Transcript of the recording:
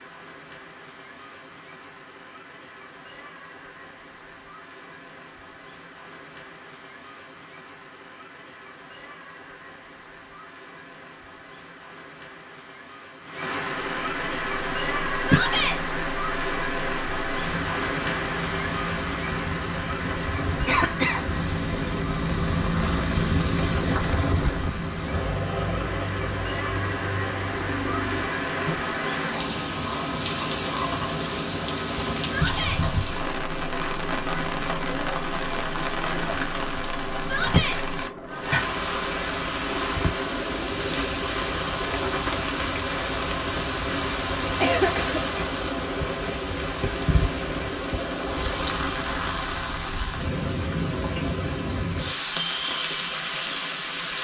Stop it!